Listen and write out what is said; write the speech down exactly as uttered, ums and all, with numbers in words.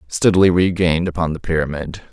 steadily regained upon the pyramid.